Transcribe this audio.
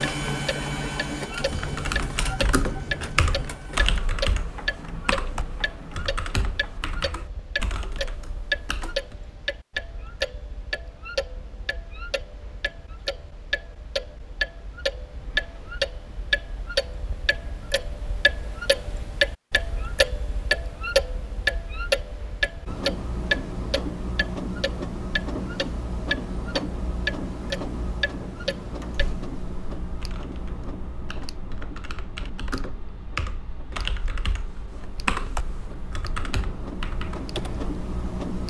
(no speech)